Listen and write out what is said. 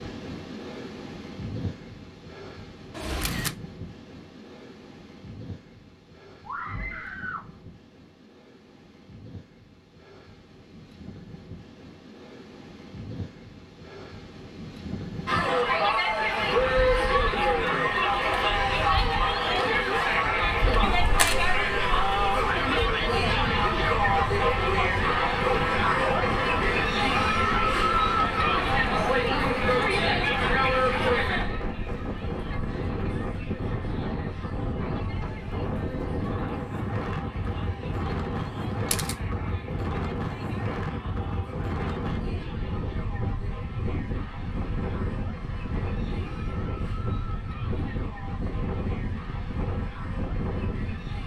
(no speech)